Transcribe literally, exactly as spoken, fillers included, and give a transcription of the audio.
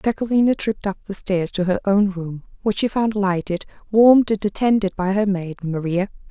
Pecorino tripped up the stairs to her own room, which she found lighted, warmed and attended by her maid, Maria,